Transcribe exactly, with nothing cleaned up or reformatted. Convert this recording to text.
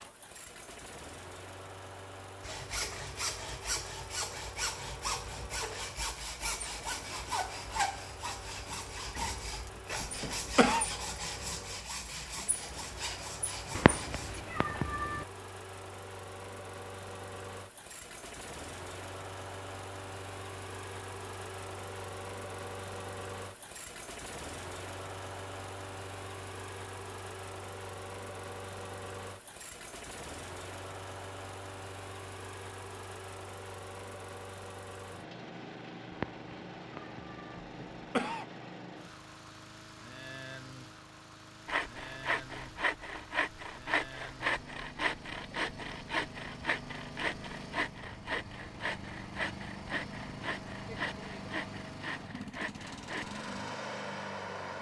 (no speech)